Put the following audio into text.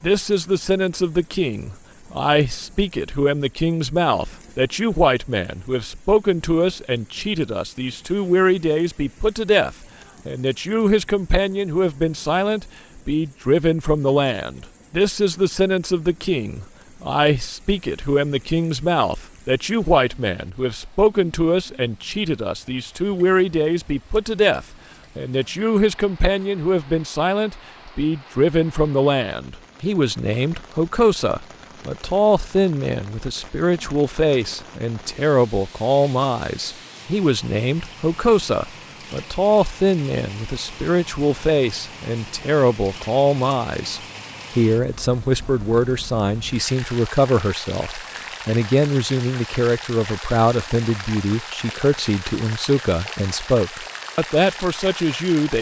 This is the sentence of the king. I speak it, who am the king's mouth, that you, white man, who have spoken to us and cheated us these 2 weary days, be put to death, and that you, his companion, who have been silent, be driven from the land. This is the sentence of the king. I speak it, who am the king's mouth, that you, white man, who have spoken to us and cheated us these 2 weary days, be put to death, and that you, his companion, who have been silent, be driven from the land." He was named Hokosa, a tall, thin man with a spiritual face and terrible, calm eyes. He was named Hokosa, a tall, thin man with a spiritual face and terrible, calm eyes. Here, at some whispered word or sign, she seemed to recover herself, and again resuming the character of a proud, offended beauty, she curtsied to Umsuka and spoke. "But that for such as you they